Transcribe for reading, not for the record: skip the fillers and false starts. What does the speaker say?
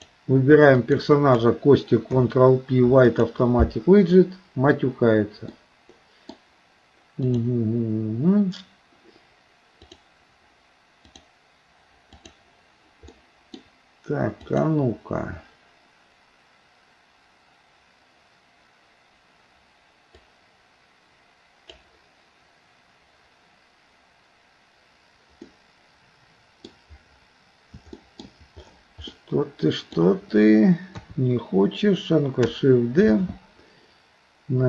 Выбираем персонажа Костю, Ctrl-P, White Automatic Widget, матюкается. Так, а ну-ка. Что ты не хочешь? А ну-ка, Shift-D.